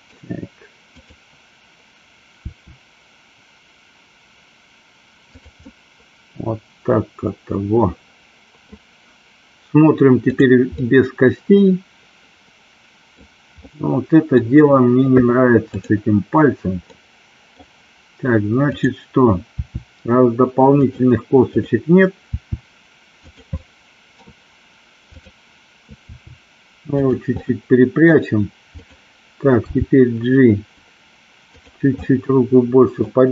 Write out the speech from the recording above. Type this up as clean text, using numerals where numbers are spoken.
Ecco. Вот так как-то. Вот. Смотрим теперь без костей. Вот это дело мне не нравится с этим пальцем. Так, значит что? Раз дополнительных косточек нет. Мы его чуть-чуть перепрячем. Так, теперь G. Чуть-чуть руку больше поднимем.